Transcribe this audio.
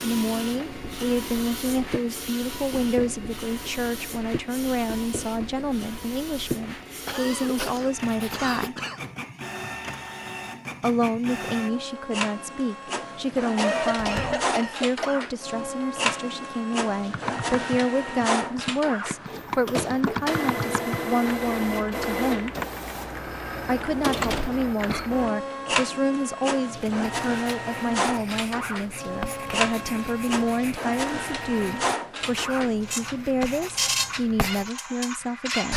In the morning, we had been looking at those beautiful windows of the great church when I turned round and saw a gentleman, an Englishman, gazing with all his might at God. Alone with Amy, she could not speak. She could only cry, and fearful of distressing her sister, she came away. But here with God it was worse, for it was unkind not to speak one warm word to him. I could not help coming once more. This room has always been the kernel of my home, my happiness here. Never had temper been more entirely subdued, for surely if he could bear this, he need never fear himself again.